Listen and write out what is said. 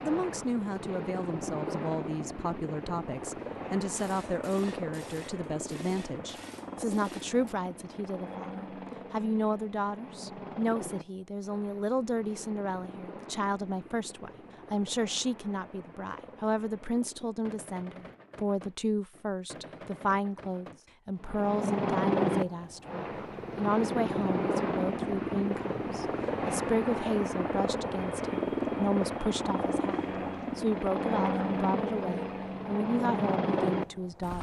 The monks knew how to avail themselves of all these popular topics, and to set off their own character to the best advantage. "This is not the true bride," said he to the father. "Have you no other daughters?" "No," said he, "there is only a little dirty Cinderella here, the child of my first wife. I am sure she cannot be the bride." However, the prince told him to send her for the 2 first, the fine clothes and pearls and diamonds they'd asked for. And on his way home, as he rode through the green copse, a sprig of hazel brushed against him and almost pushed off his hat. So he broke it off and brought it away, and when he got home, he gave it to his daughter.